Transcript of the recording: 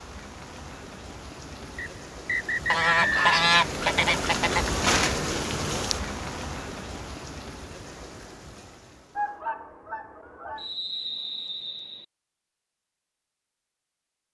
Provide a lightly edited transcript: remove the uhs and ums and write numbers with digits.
(no speech)